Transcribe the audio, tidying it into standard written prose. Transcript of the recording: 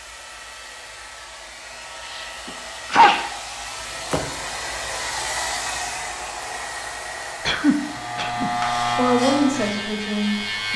Well, I wouldn't say